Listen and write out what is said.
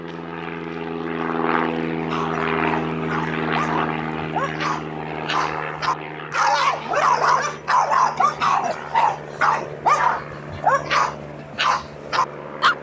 (no speech)